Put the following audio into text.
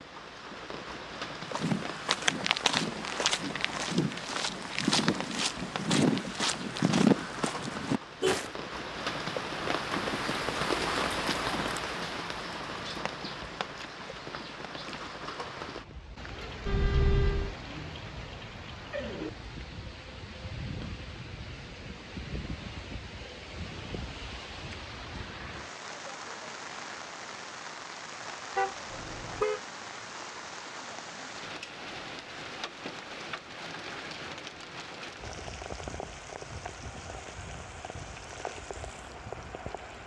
(no speech)